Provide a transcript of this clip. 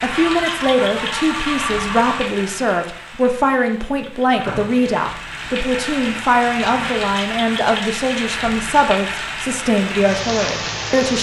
A few minutes later, the two pieces, rapidly served, were firing point-blank at the redoubt. The platoon firing of the line and of the soldiers from the suburbs sustained the artillery.